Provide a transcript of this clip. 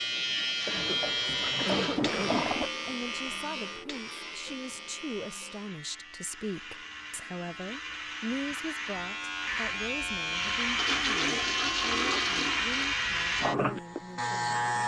And when she saw the prince, she was too astonished to speak. However, news was brought that Rosemary had been found, a lovely green cat